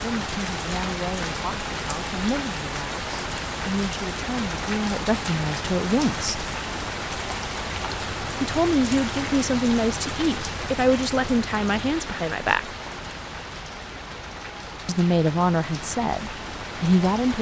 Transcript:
Then Peter ran away and talked to Alice and made the rabbits, and when she returned the greenhead recognized her at once. "He told me he would give me something nice to eat if I would just let him tie my hands behind my back," as the maid of honor had said, and he got into